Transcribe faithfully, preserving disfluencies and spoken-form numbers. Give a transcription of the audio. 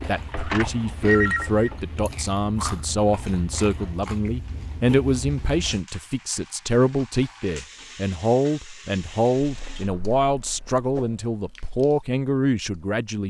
that pretty furry throat that Dot's arms had so often encircled lovingly, and it was impatient to fix its terrible teeth there, and hold and hold in a wild struggle until the poor kangaroo should gradually